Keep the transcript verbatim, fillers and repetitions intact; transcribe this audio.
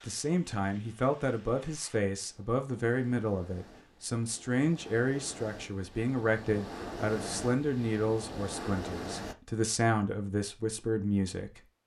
At the same time, he felt that above his face, above the very middle of it, some strange airy structure was being erected out of slender needles or splinters, to the sound of this whispered music.